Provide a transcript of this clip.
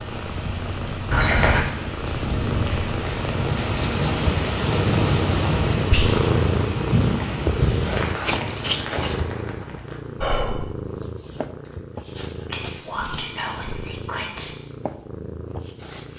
Want to know a secret?